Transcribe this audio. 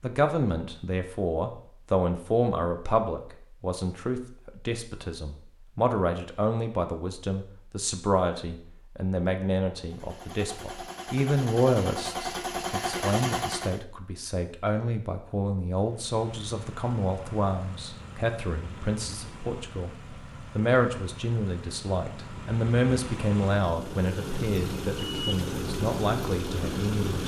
The government, therefore, though in form a republic, was in truth despotism, moderated only by the wisdom, the sobriety, and the magnanimity of the despot. Even royalists exclaimed that the state could be saved only by calling the old soldiers of the Commonwealth to arms. Catherine, Princess of Portugal. The marriage was generally disliked, and the murmurs became loud when it appeared that the king was not likely to have any